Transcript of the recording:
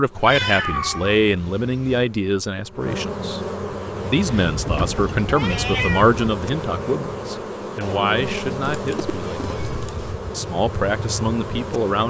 of quiet happiness lay in limiting the ideas and aspirations. These men's thoughts were conterminous with the margin of the Hintock woodlands, and why should not his be likewise? Small practice among the people around